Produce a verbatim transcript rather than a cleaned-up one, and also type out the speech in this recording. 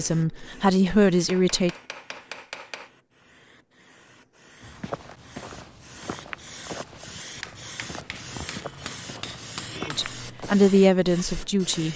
Had he heard his irritating under the evidence of duty.